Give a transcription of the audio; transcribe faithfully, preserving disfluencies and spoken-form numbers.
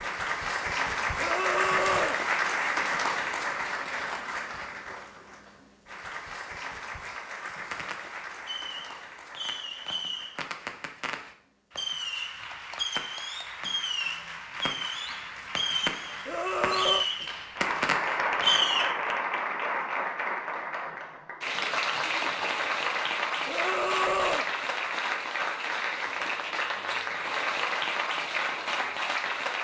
(no speech)